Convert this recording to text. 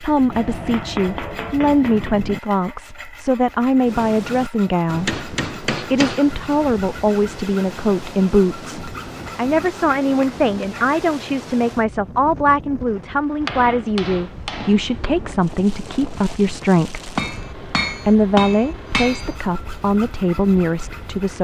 Come, I beseech you, lend me 20 francs, so that I may buy a dressing gown. It is intolerable always to be in a coat and boots. I never saw anyone faint, and I don't choose to make myself all black and blue tumbling flat as you do. You should take something to keep up your strength. And the valet placed the cup on the table nearest to the sofa.